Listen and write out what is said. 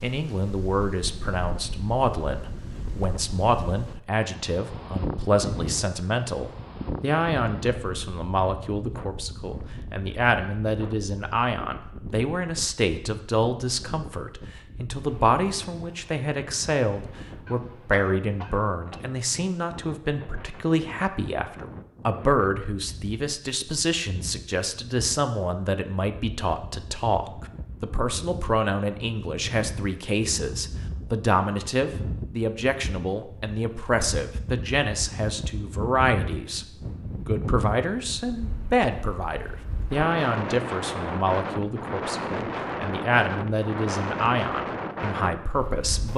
In England, the word is pronounced maudlin, whence maudlin, adjective, unpleasantly sentimental. The ion differs from the molecule of the corpuscle and the atom in that it is an ion. They were in a state of dull discomfort until the bodies from which they had exhaled were buried and burned, and they seemed not to have been particularly happy after. A bird whose thievish disposition suggested to someone that it might be taught to talk. The personal pronoun in English has 3 cases: the dominative, the objectionable, and the oppressive. The genus has 2 varieties: good providers and bad providers. The ion differs from the molecule of the corpuscle and the atom in that it is an ion, in high purpose,